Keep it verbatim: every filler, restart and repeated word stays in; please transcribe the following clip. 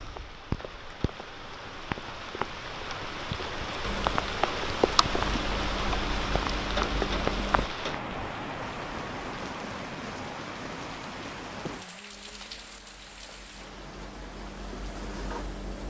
(no speech)